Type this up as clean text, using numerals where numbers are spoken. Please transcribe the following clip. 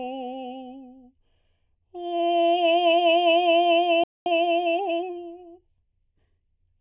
(no speech)